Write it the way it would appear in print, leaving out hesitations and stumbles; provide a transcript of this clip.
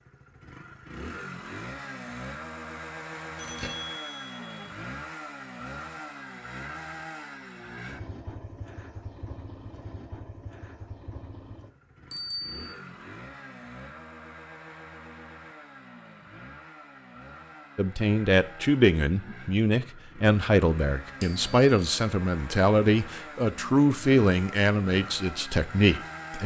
Obtained at Tübingen, Munich, and Heidelberg. In spite of sentimentality, a true feeling animates its technique.